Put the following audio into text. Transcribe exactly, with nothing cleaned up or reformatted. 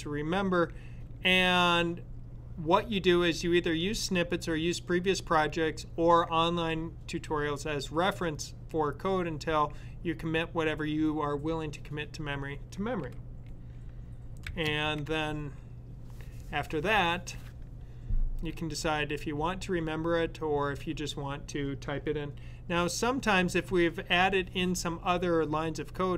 to remember. And what you do is you either use snippets or use previous projects or online tutorials as reference for code until you commit whatever you are willing to commit to memory to memory. And then after that, you can decide if you want to remember it or if you just want to type it in. Now, sometimes if we've added in some other lines of code